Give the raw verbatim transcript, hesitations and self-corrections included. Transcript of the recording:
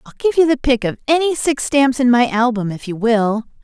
I'll give you the pick of any six stamps in my album if you will.